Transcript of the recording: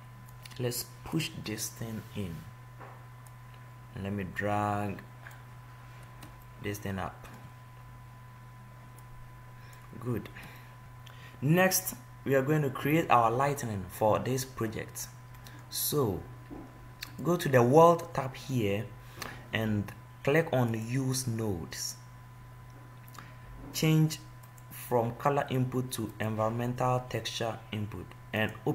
let's push this thing in. Let me drag this thing up. Good. Next, we are going to create our lightning for this project. So go to the world tab here and click on use nodes. Change from color input to environmental texture input and open